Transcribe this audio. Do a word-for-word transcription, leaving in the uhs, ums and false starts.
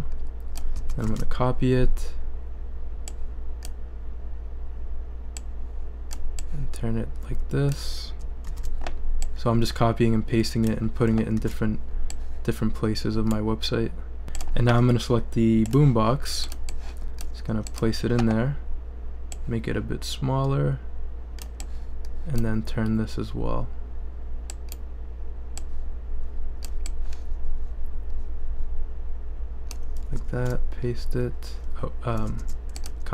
I'm going to copy it and turn it like this. So I'm just copying and pasting it and putting it in different different places of my website. And now I'm going to select the boombox. Just going to place it in there, make it a bit smaller, and then turn this as well. Like that, paste it, oh, um,